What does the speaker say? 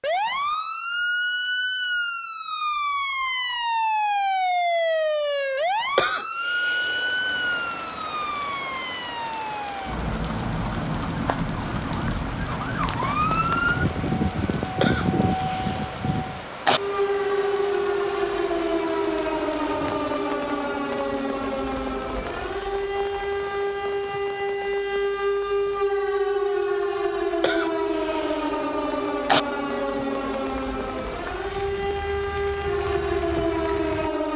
(no speech)